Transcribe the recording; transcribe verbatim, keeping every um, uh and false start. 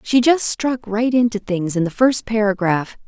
She just struck right into things in the first paragraph.